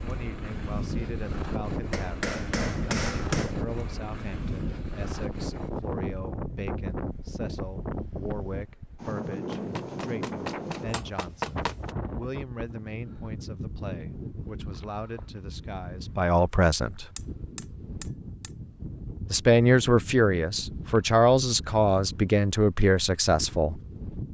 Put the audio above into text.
One evening, while seated at the Falcon Tavern, the Earl of Southampton, Essex, Florio, Bacon, Cecil, Warwick, Burbage, Drayton, Ben Jonson, William read the main points of the play, which was lauded to the skies by all present. The Spaniards were furious, for Charles's cause began to appear successful.